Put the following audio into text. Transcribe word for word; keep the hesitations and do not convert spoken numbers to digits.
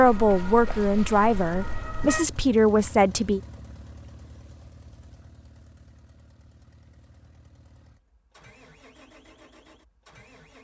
terrible worker and driver, Missus Peter was said to be.